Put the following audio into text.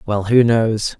Well, who knows?